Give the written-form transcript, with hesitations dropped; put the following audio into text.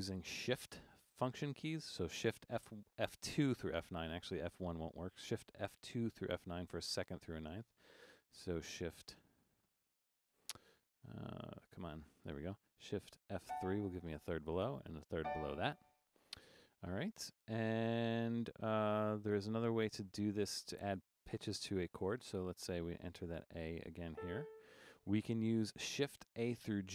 using shift function keys, so shift F2 through F9. Actually F1 won't work. Shift F2 through F9 for a second through a ninth. So shift, come on, there we go. Shift F3 will give me a third below and a third below that. All right, and there's another way to do this to add pitches to a chord. So let's say we enter that A again here. We can use shift A through G.